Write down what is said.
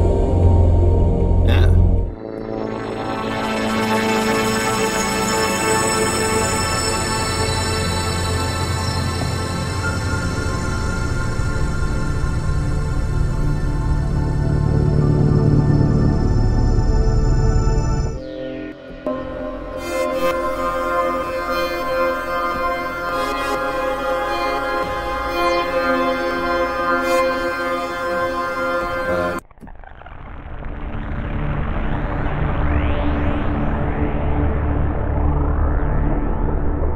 (no speech)